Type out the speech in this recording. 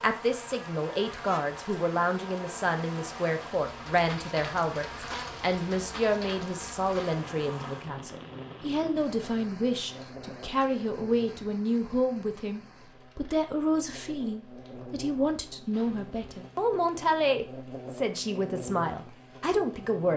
At this signal 8 guards, who were lounging in the sun in the square court, ran to their halberds, and Monsieur made his solemn entry into the castle. He had no defined wish to carry her away to a new home with him, but there arose a feeling that he wanted to know her better. "Oh, Montalais," said she with a smile, "I don't think a word